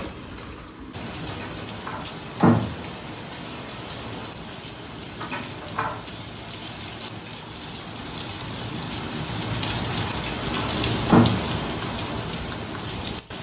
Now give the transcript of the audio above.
(no speech)